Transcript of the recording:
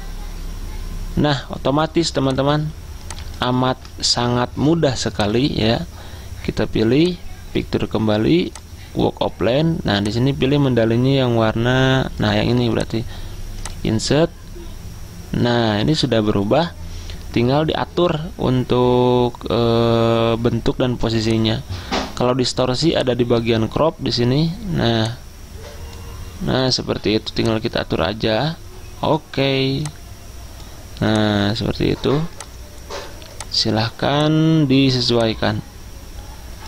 Nah, otomatis teman-teman amat sangat mudah sekali ya. Kita pilih picture kembali, work offline. Nah, di sini pilih medalinya yang warna, nah yang ini berarti insert. Nah, ini sudah berubah, tinggal diatur untuk bentuk dan posisinya. Kalau distorsi ada di bagian crop di sini. Nah seperti itu, tinggal kita atur aja. Oke. Nah, seperti itu. Silahkan disesuaikan.